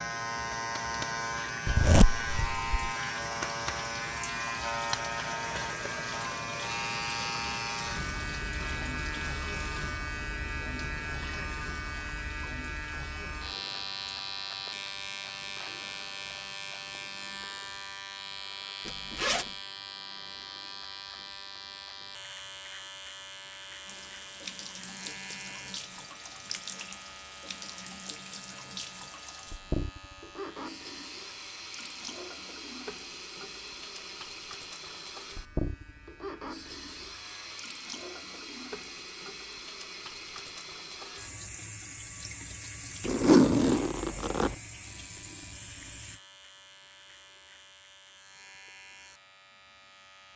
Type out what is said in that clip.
(no speech)